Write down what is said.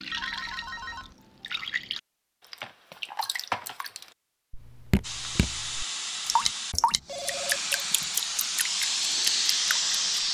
(no speech)